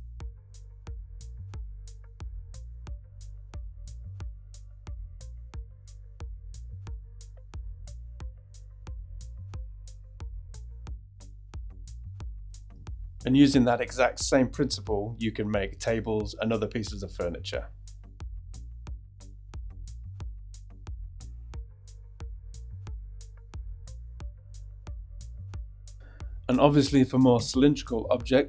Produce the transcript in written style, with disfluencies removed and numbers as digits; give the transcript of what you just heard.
And using that exact same principle, you can make tables and other pieces of furniture. And obviously for more cylindrical objects,